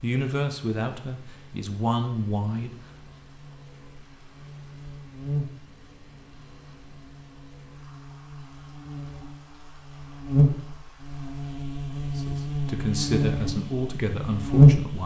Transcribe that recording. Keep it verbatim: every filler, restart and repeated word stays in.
The universe without her is one wide to consider as an altogether unfortunate one.